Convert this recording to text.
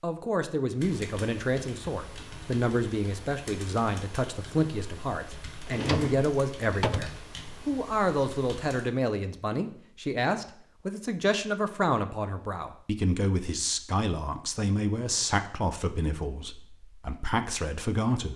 Of course, there was music of an entrancing sort, the numbers being especially designed to touch the flintiest of hearts, and Henrietta was everywhere. "Who are those little tatterdemalions, Bunny?" she asked, with a suggestion of a frown upon her brow. "He can go with his skylarks. They may wear sackcloth for pinafores, and packthread for garters."